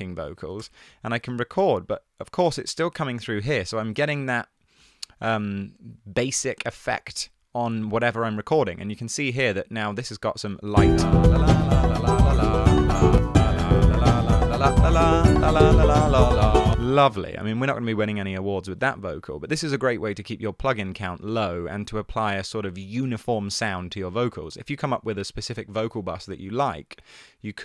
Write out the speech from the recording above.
backing vocals, and I can record, but of course it's still coming through here, so I'm getting that basic effect on whatever I'm recording. And you can see here that now this has got some light lovely. I mean, we're not going to be winning any awards with that vocal, but this is a great way to keep your plugin count low and to apply a sort of uniform sound to your vocals. If you come up with a specific vocal bus that you like, you could